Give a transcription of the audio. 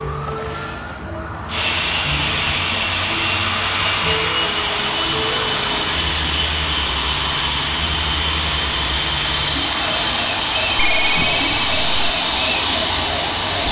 (no speech)